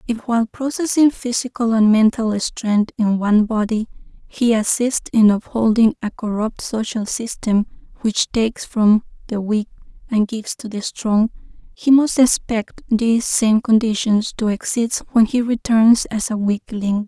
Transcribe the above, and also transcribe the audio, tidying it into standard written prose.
If while processing physical and mental strength in one body, he assists in upholding a corrupt social system which takes from the weak and gives to the strong, he must expect these same conditions to exist when he returns as a weakling.